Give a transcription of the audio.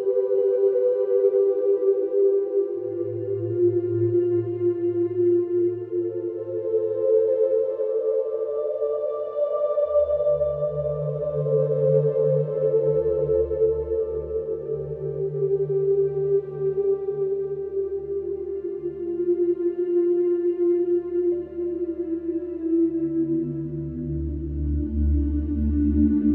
(no speech)